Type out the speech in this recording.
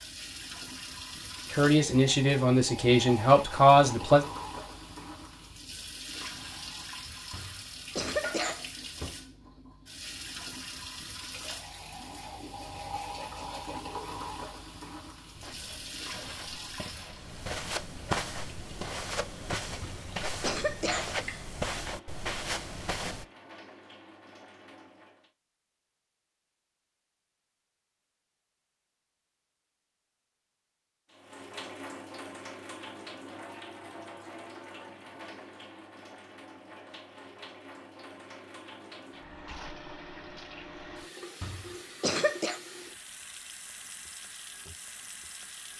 Courteous initiative on this occasion helped cause the